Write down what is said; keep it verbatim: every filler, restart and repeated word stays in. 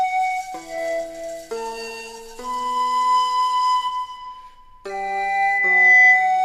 (no speech)